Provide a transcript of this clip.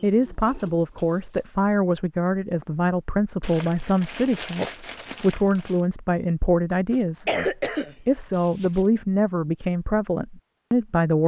It is possible, of course, that fire was regarded as the vital principle by some city cults, which were influenced by imported ideas. If so, the belief never became prevalent. By the